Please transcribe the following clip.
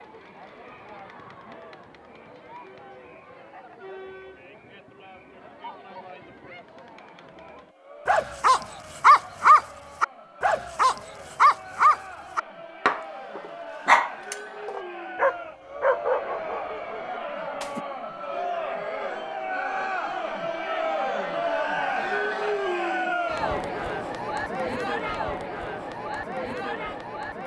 (no speech)